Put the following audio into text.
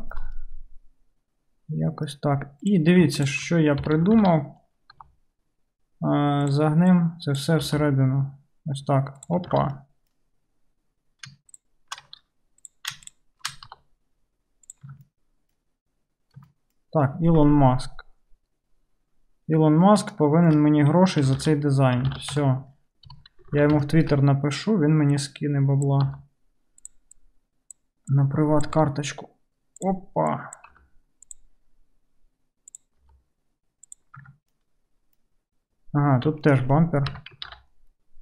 Якось так. І дивіться, що я придумав. Загнем це все всередину. Ось так. Опа. Так, Ілон Маск. Ілон Маск повинен мені грошей за цей дизайн. Все. Я йому в Twitter напишу, він мені скине бабла. На приват-карточку. Опа. Ага, тут теж бампер.